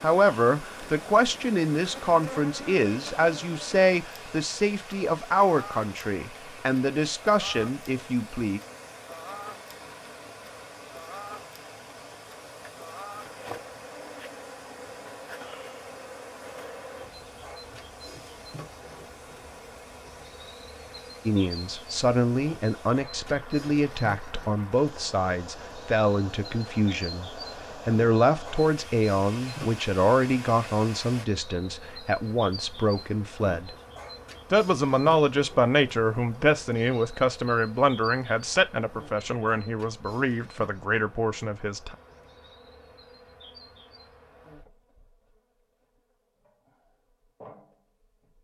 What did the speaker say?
However, the question in this conference is, as you say, the safety of our country, and the discussion, if you please. Athenians, suddenly and unexpectedly attacked on both sides, fell into confusion, and their left towards Eion, which had already got on some distance, at once broke and fled. That was a monologist by nature, whom destiny, with customary blundering, had set in a profession wherein he was bereaved for the greater portion of his time.